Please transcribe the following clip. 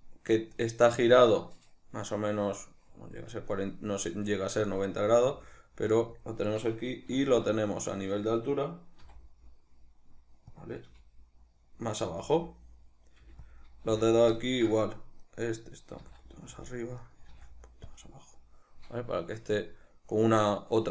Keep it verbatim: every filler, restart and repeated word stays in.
que está girado más o menos, no llega a ser, cuarenta, no llega a ser noventa grados, pero lo tenemos aquí y lo tenemos a nivel de altura, ¿vale? Más abajo. Los dedos aquí igual, este está un poquito más arriba, un poquito más abajo, ¿vale? Para que esté con una otra